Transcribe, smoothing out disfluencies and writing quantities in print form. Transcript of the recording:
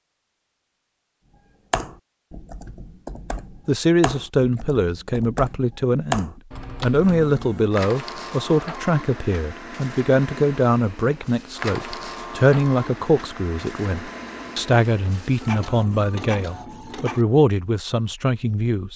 The series of stone pillars came abruptly to an end, and only a little below a sort of track appeared and began to go down a breakneck slope, turning like a corkscrew as it went, staggered and beaten upon by the gale, but rewarded with some striking views.